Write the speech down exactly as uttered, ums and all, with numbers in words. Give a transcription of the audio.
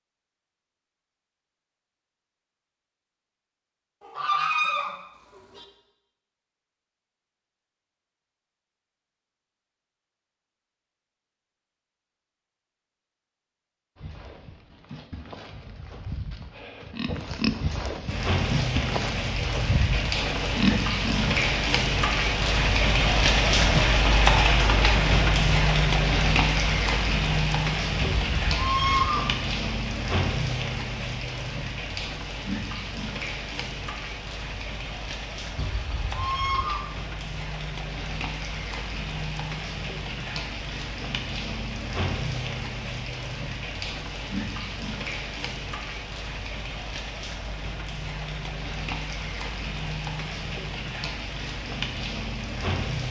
(no speech)